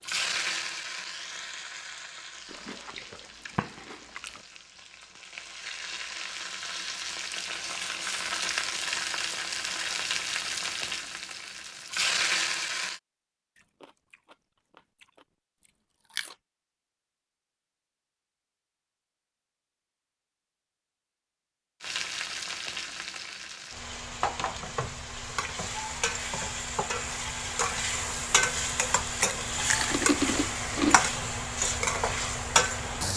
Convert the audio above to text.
(no speech)